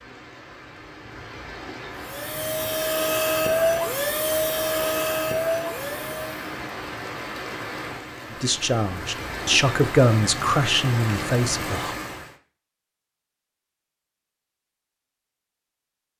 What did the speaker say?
Discharged, shock of guns crashing in the face of them.